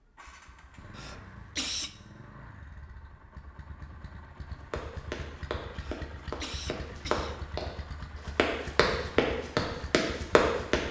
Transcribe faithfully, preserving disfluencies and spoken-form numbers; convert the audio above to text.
(no speech)